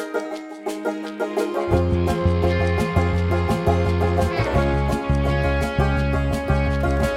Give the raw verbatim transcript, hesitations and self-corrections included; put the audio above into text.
(no speech)